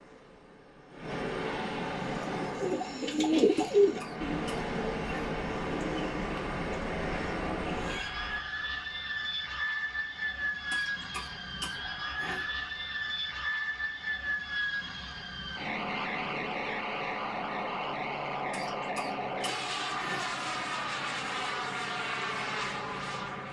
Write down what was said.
(no speech)